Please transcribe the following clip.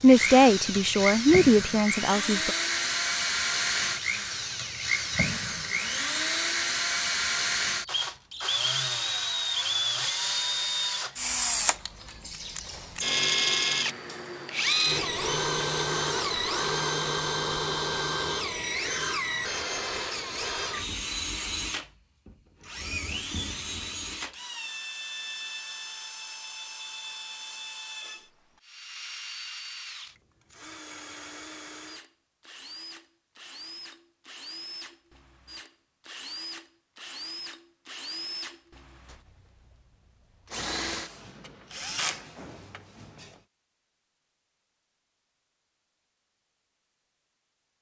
Miss Day, to be sure, knew the appearance of Elsie's book.